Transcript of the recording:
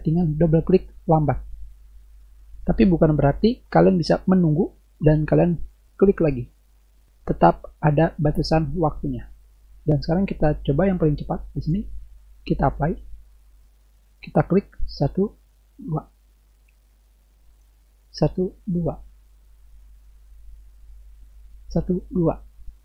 dengan double klik lambat. Tapi bukan berarti kalian bisa menunggu dan kalian klik lagi. Tetap ada batasan waktunya. Dan sekarang kita coba yang paling cepat di sini. Kita apply. Kita klik 1, 2. 1, 2. 1, 2.